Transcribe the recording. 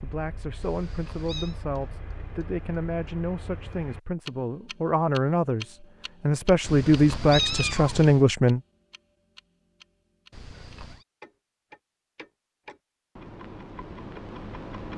The blacks are so unprincipled themselves that they can imagine no such thing as principle or honor in others, and especially do these blacks distrust an Englishman.